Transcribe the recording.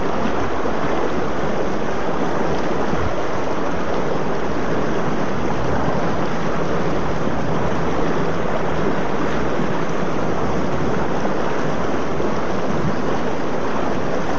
(no speech)